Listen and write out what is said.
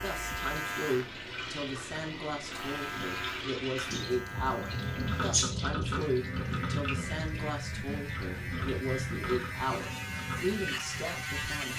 Thus, time flowed till the sandglass told her it was the 8th hour. Thus, time flowed till the sandglass told her it was the 8th hour. Freedom stamped upon